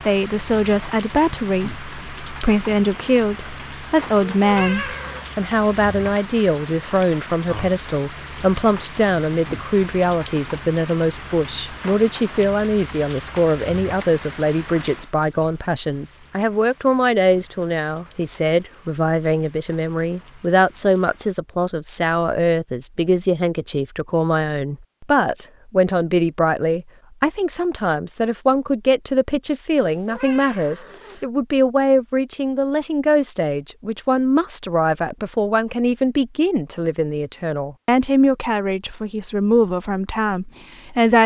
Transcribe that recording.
say the soldiers at the Battery. Prince Andrew killed that old man. And how about an ideal dethroned from her pedestal and plumped down amid the crude realities of the nethermost bush? Nor did she feel uneasy on the score of any others of Lady Bridget's bygone passions. "I have worked all my days till now," he said, reviving a bitter memory, "without so much as a plot of sour earth as big as your handkerchief to call my own." "But," went on Biddy brightly, "I think sometimes that if one could get to the pitch of feeling nothing matters, it would be a way of reaching the letting go stage, which one must arrive at before one can even begin to live in the eternal." "Grant him your carriage for his removal from town, and that